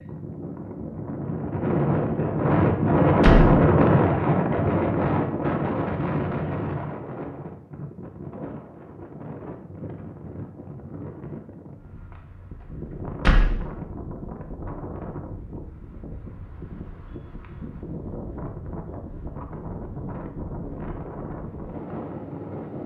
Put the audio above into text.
(no speech)